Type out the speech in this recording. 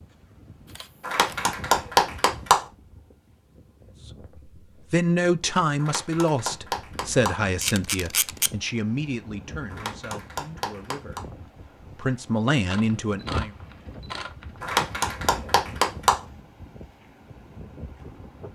Then no time must be lost, said Hyacinthia, and she immediately turned herself into a river, Prince Milan into an iron.